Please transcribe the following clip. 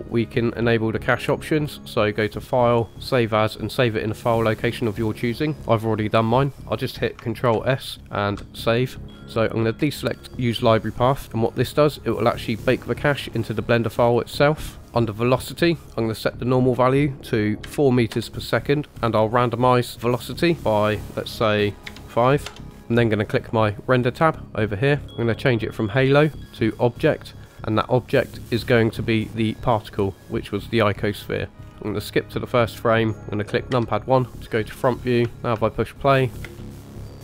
we can enable the cache options. So go to File, Save As, and save it in a file location of your choosing. I've already done mine. I'll just hit Ctrl S and save. So I'm going to deselect Use Library Path, and what this does, it will actually bake the cache into the Blender file itself. Under velocity, I'm going to set the normal value to 4 meters per second, and I'll randomize velocity by, let's say, 5. I'm then going to click my render tab over here. I'm going to change it from halo to object, and that object is going to be the particle, which was the icosphere. I'm going to skip to the first frame. I'm going to click numpad 1 to go to front view. Now if I push play,